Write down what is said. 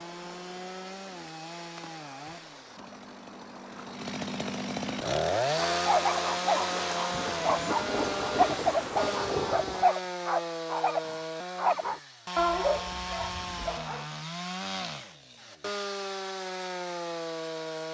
(no speech)